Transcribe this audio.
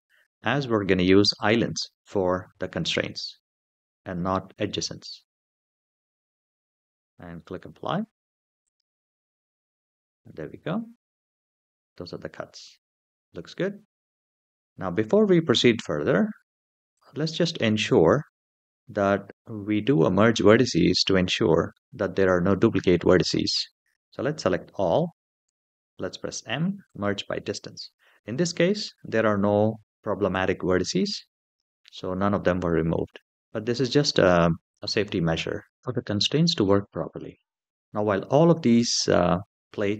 as we're going to use islands for the constraints and not adjacents. And click apply. There we go. Those are the cuts. Looks good. Now, before we proceed further, let's just ensure that we do a merge vertices to ensure that there are no duplicate vertices. So let's select all. Let's press M, merge by distance. In this case, there are no problematic vertices, so none of them were removed. But this is just a safety measure for the constraints to work properly. Now, while all of these plates